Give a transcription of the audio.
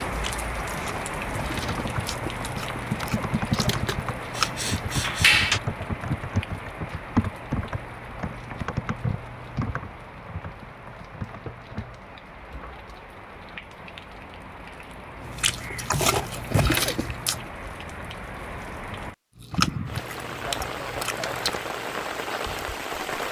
(no speech)